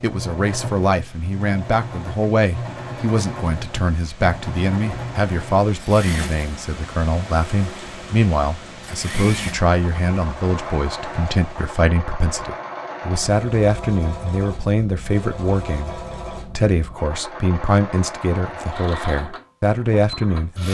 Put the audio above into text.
It was a race for life, and he ran backward the whole way. He wasn't going to turn his back to the enemy. "Have your father's blood in your veins," said the colonel, laughing. "Meanwhile, I suppose you try your hand on the village boys to content your fighting propensity." It was Saturday afternoon, and they were playing their favorite war game, Teddy, of course, being prime instigator of the whole affair. Saturday afternoon, and